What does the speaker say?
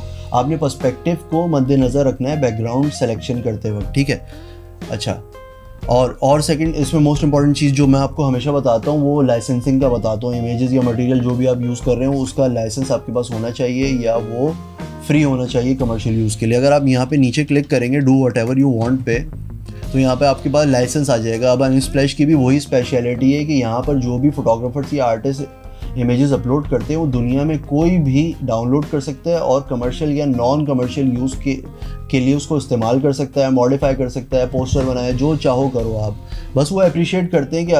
आपने पर्सपेक्टिव को मद्देनज़र रखना है बैकग्राउंड सिलेक्शन करते वक्त, ठीक है। अच्छा, और सेकंड इसमें मोस्ट इंपॉर्टेंट चीज़ जो मैं आपको हमेशा बताता हूँ वो लाइसेंसिंग का बताता हूँ। इमेजेस या मटेरियल जो भी आप यूज़ कर रहे हो उसका लाइसेंस आपके पास होना चाहिए या वो फ्री होना चाहिए कमर्शियल यूज़ के लिए। अगर आप यहाँ पे नीचे क्लिक करेंगे डू व्हाटएवर यू वांट पे, तो यहाँ पे आपके पास लाइसेंस आ जाएगा। अब अनस्प्लैश की भी वही स्पेशलिटी है कि यहाँ पर जो भी फोटोग्राफर्स या आर्टिस्ट इमेजेस अपलोड करते हैं वो दुनिया में कोई भी डाउनलोड कर सकता है और कमर्शियल या नॉन कमर्शियल यूज़ के लिए उसको इस्तेमाल कर सकता है, मॉडिफाई कर सकता है, पोस्टर बनाए, जो चाहो करो आप। बस वो अप्रिशिएट करते हैं कि